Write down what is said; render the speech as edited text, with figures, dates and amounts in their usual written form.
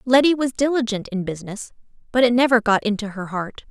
Letty was diligent in business, but it never got into her heart.